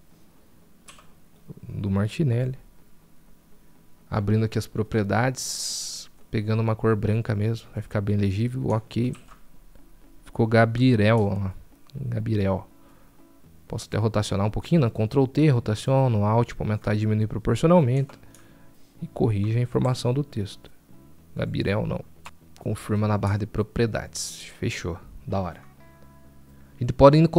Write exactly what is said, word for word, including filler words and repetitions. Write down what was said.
do Martinelli. Abrindo aqui as propriedades, pegando uma cor branca mesmo, vai ficar bem legível. Ok. Ficou Gabriel, ó. Gabriel. Posso até rotacionar um pouquinho, né? Ctrl T, rotaciono, Alt para aumentar e diminuir proporcionalmente. E corrige a informação do texto. Gabriel não. Confirma na barra de propriedades. Fechou. Da hora. A gente pode